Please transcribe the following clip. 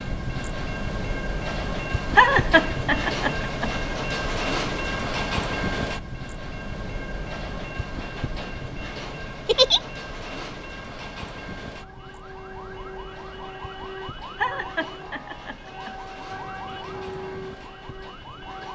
(no speech)